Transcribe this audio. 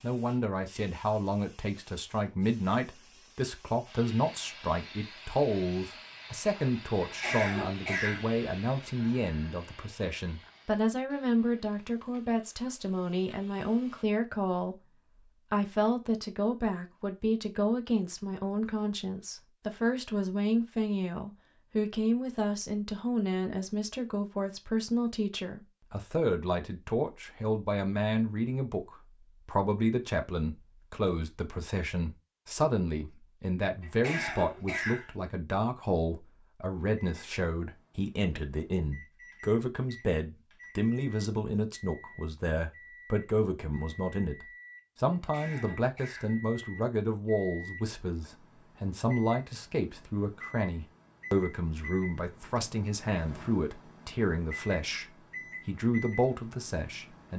No wonder I said how long it takes to strike midnight. This clock does not strike, it tolls." A second torch shone under the gateway, announcing the end of the procession. But as I remembered Dr. Corbett's testimony and my own clear call, I felt that to go back would be to go against my own conscience. The first was Wang Fengyo, who came with us into Honan as Mr. Goforth's personal teacher. A third lighted torch, held by a man reading a book, probably the chaplain, closed the procession. Suddenly, in that very spot which looked like a dark hole, a redness showed. He entered the inn. Govicum's bed, dimly visible in its nook, was there, but Govicum was not in it. Sometimes the blackest and most rugged of walls whispers, and some light escapes through a cranny. Govicum's room by thrusting his hand through it, tearing the flesh. He drew the bolt of the sash, and